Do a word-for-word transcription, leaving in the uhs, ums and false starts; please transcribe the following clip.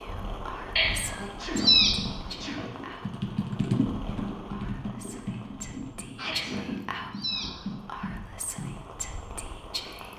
listening to D J